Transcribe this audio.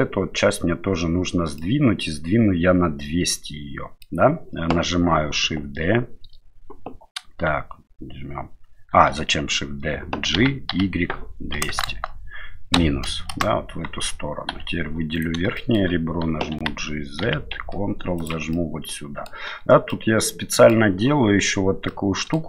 Эту вот часть мне тоже нужно сдвинуть. И сдвину я на 200 ее. Да? Нажимаю Shift-D. Так, жмем. Зачем Shift-D? G, Y, 200. Минус. Да, вот в эту сторону. Теперь выделю верхнее ребро, нажму GZ, Ctrl, зажму вот сюда. Да, тут я специально делаю еще вот такую штуку.